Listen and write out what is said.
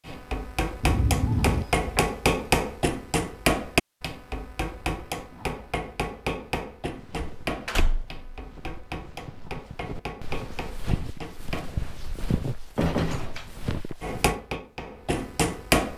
(no speech)